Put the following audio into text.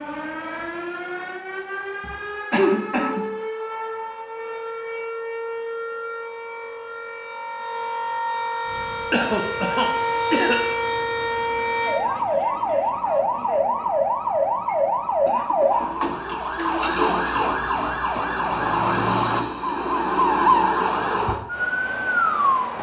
(no speech)